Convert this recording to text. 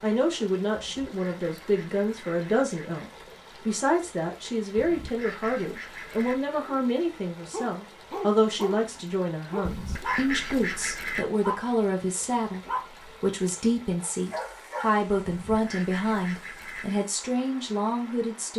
I know she would not shoot one of those big guns for a dozen elk. Besides that, she is very tender-hearted and will never harm anything herself, although she likes to join our hunts. Huge boots that were the color of his saddle, which was deep in seat, high both in front and behind, and had strange long hooded